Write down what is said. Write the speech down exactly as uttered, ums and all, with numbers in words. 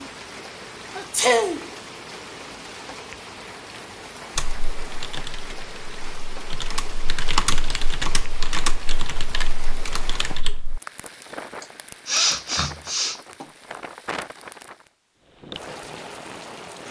Two.